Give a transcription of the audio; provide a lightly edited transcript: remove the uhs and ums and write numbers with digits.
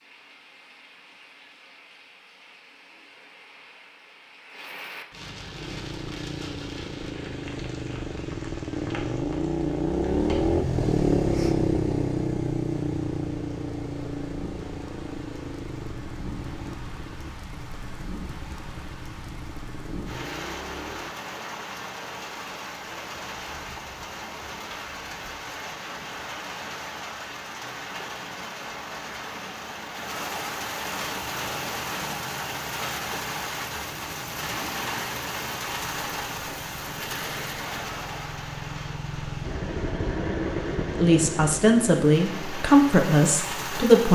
Least ostensibly comfortless to the point